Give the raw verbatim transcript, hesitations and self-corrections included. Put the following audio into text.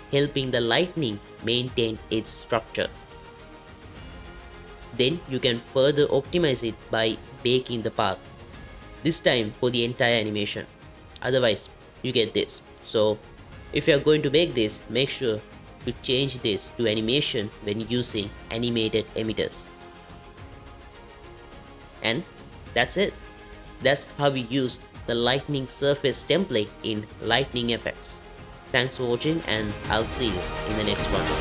helping the lightning maintain its structure. Then you can further optimize it by baking the path, this time for the entire animation. Otherwise, you get this. So if you are going to bake this, make sure to change this to animation when using animated emitters. And that's it. That's how we use the lightning surface template in Lightning Effects. Thanks for watching, and I'll see you in the next one.